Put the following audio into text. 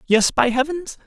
Yes, by heavens!